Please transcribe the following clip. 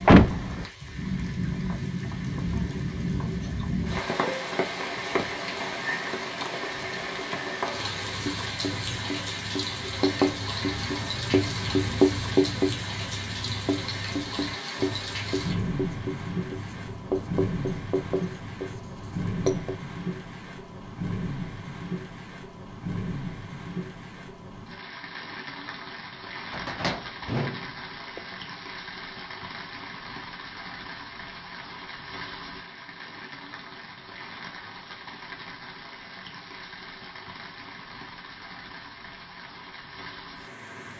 (no speech)